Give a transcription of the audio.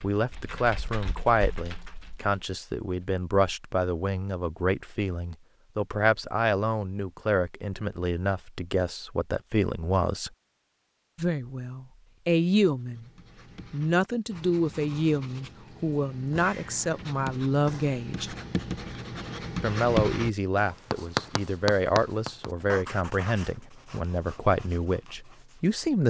We left the classroom quietly, conscious that we had been brushed by the wing of a great feeling, though perhaps I alone knew Cleric intimately enough to guess what that feeling was. Very well. A yeoman. Nothing to do with a yeoman who will not accept my love gauge. Her mellow, easy laugh that was either very artless or very comprehending. One never quite knew which. You seem the